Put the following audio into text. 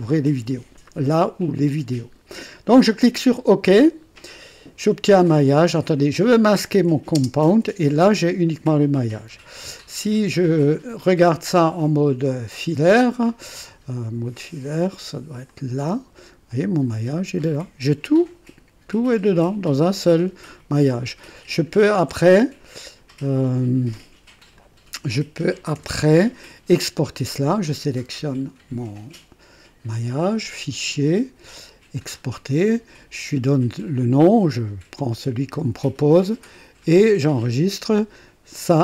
j'ouvrirai les vidéos. Là où les vidéos. Donc je clique sur OK. J'obtiens un maillage. Attendez, je veux masquer mon compound et là j'ai uniquement le maillage. Si je regarde ça en mode filaire, ça doit être là. Vous voyez, mon maillage il est là. J'ai tout est dedans dans un seul maillage. Je peux après exporter cela. Je sélectionne mon maillage, fichier, exporter. Je lui donne le nom, je prends celui qu'on me propose et j'enregistre ça